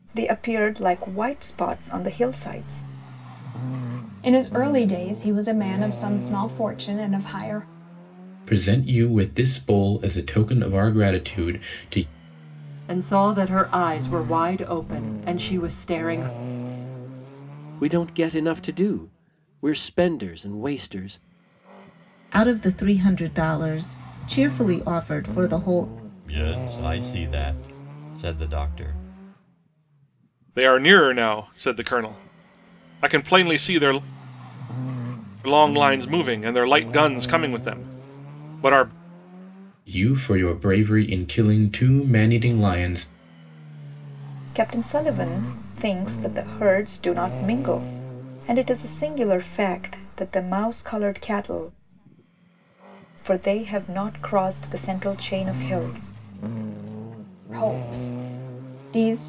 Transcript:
They appeared like white spots on the hillsides. In his early days, he was a man of some small fortune and of higher. Present you with this bowl as a token of our gratitude to... And saw that her eyes were wide open, and she was staring. We don't get enough to do. We're spenders and wasters. Out of the $300 cheerfully offered for the whole... Yes, I see that, said the doctor. They are nearer now, said the colonel. I can plainly see their long lines moving and their light guns coming with them. But our... You for your bravery in killing 2 man-eating lions. Captain Sullivan thinks that the herds do not mingle, and it is a singular fact that the mouse-colored cattle, for they have not crossed the central chain of hills. Hopes. These